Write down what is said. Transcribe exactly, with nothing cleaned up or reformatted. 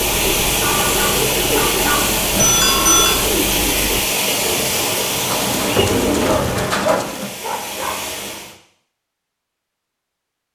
(no speech)